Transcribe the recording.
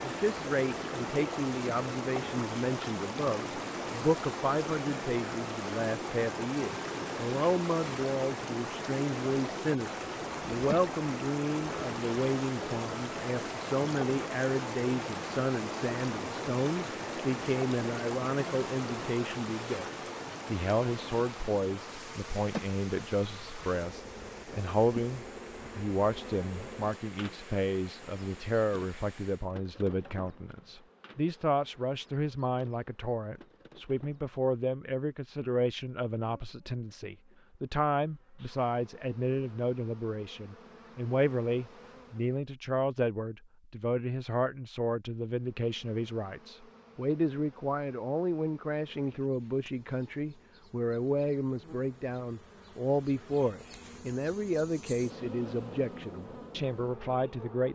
At this rate, and taking the observations mentioned above, a book of 500 pages would last half a year. The low mud walls grew strangely sinister. The welcome green of the waiting palms, after so many arid days of sun and sand and stones, became an ironical invitation to go. He held his sword poised, the point aimed at Joseph's breast, and holding, he watched him, marking each phase of the terror reflected upon his livid countenance. These thoughts rushed through his mind like a torrent, sweeping before them every consideration of an opposite tendency. The time, besides, admitted of no deliberation, and Waverley, kneeling to Charles Edward, devoted his heart and sword to the vindication of his rights. Weight is required only when crashing through a bushy country, where a wagon must break down all before it. In every other case it is objectionable. The chamber replied to the great